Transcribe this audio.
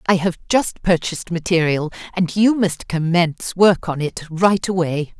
I have just purchased material, and you must commence work on it right away.